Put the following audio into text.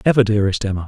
Ever dearest Emma.